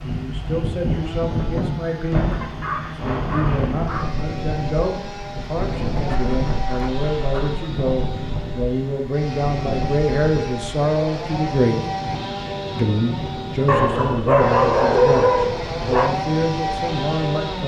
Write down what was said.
You still set yourself against my beam, so you will not let them go. The farm shall be them, and the way by which you go, that you will bring down my gray hairs with sorrow to the grave. Joseph and the brother of his brothers. For I feared that some harm might come